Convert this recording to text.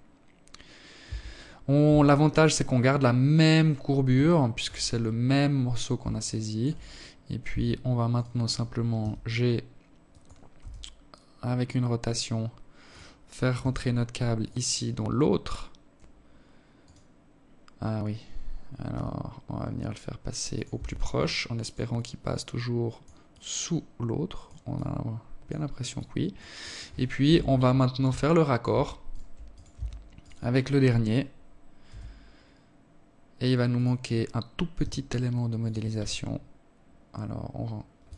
L'avantage, c'est qu'on garde la même courbure, puisque c'est le même morceau qu'on a saisi. Et puis, on va maintenant simplement, avec une rotation, faire rentrer notre câble ici dans l'autre. Ah oui, alors on va venir le faire passer au plus proche, en espérant qu'il passe toujours sous l'autre. On a bien l'impression que oui. Et puis, on va maintenant faire le raccord avec le dernier. Et il va nous manquer un tout petit élément de modélisation. Alors,